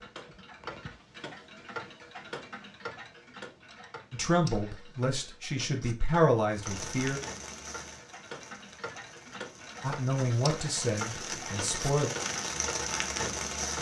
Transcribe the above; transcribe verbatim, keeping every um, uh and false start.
He trembled lest she should be paralyzed with fear, not knowing what to say, and spoiled